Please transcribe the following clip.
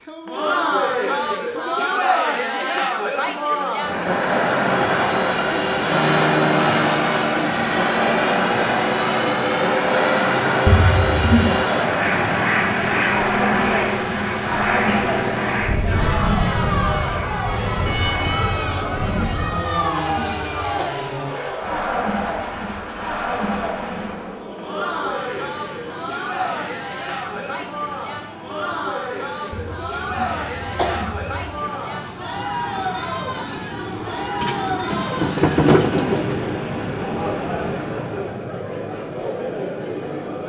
Come on!